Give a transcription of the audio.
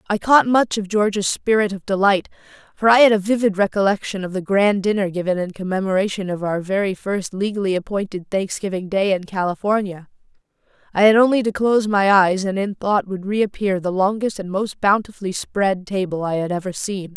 I caught much of George's spirit of delight, for I had a vivid recollection of the grand dinner given in commemoration of our very first legally appointed Thanksgiving Day in California. I had only to close my eyes, and in thought would reappear the longest and most bountifully spread table I had ever seen.